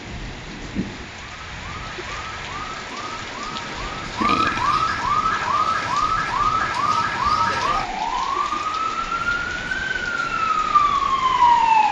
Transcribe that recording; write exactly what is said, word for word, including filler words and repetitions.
(no speech)